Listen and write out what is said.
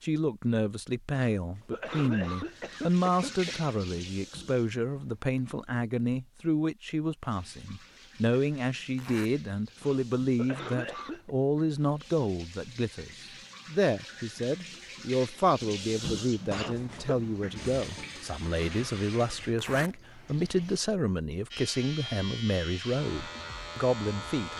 She looked nervously pale, but cleanly, and mastered thoroughly the exposure of the painful agony through which she was passing, knowing as she did, and fully believed, that all is not gold that glitters. "There," he said, "your father will be able to read that and tell you where to go." Some ladies of illustrious rank omitted the ceremony of kissing the hem of Mary's robe. Goblin feet